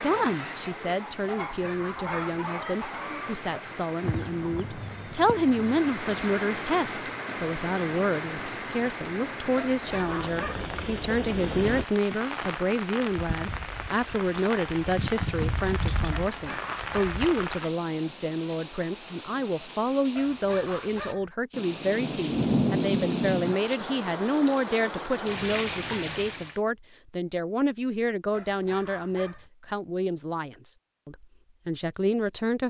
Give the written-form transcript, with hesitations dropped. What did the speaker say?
"Gone," she said, turning appealingly to her young husband, who sat sullen and unmoved. "Tell him you meant no such murderous test." But without a word, with scarce a look toward his challenger, he turned to his nearest neighbour, a brave Zealand lad, afterward noted in Dutch history, Francis van Borsing. "Go you into the lion's den, Lord Prince, and I will follow you though it were into old Hercules' very teeth. Had they been fairly mated, he had no more dared to put his nose within the gates of Dort than dare one of you here to go down yonder amid Count William's lions." And Jacqueline returned to